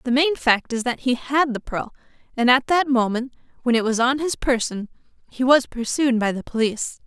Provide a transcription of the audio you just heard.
The main fact is that he had the pearl, and at that moment, when it was on his person, he was pursued by the police.